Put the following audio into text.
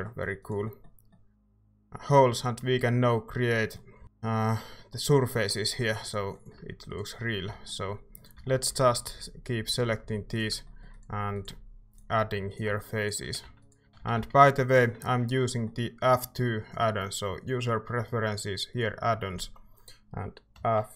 Very cool. Holes, and we can now create the surfaces here, so it looks real. So let's just keep selecting these and adding here faces. And by the way, I'm using the F2 add-on, so user preferences here, add-ons, and F2.